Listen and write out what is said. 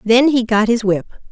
Then he got his whip.